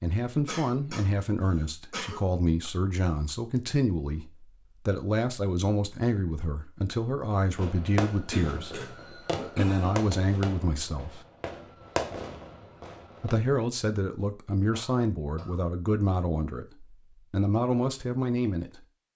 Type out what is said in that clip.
and half in fun and half in earnest she called me Sir John so continually that at last I was almost angry with her, until her eyes were bedewed with tears, and then I was angry with myself. But the herald said that it looked a mere signboard without a good motto under it, and the motto must have my name in it.